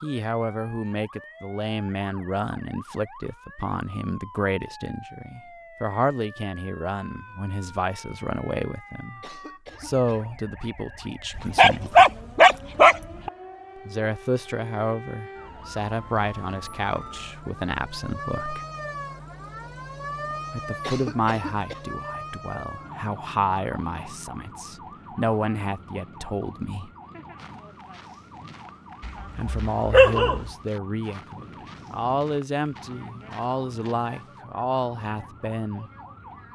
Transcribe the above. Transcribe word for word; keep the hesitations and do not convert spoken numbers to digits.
He, however, who maketh the lame man run, inflicteth upon him the greatest injury. For hardly can he run when his vices run away with him. So did the people teach concerning him. Zarathustra, however, sat upright on his couch with an absent look. At the foot of my height do I dwell. How high are my summits? No one hath yet told me. And from all hills there re-echoed, all is empty, all is alike, all hath been.